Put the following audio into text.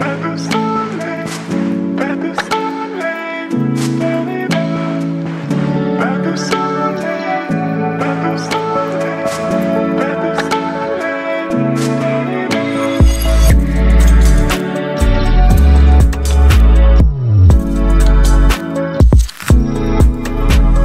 (no speech)